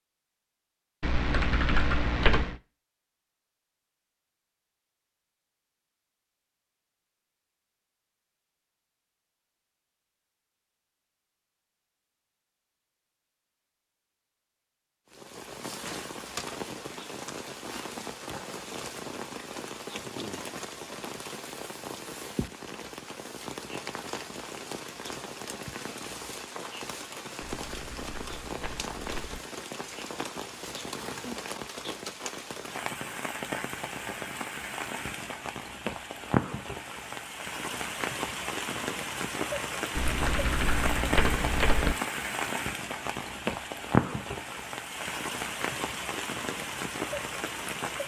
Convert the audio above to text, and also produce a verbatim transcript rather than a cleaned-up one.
(no speech)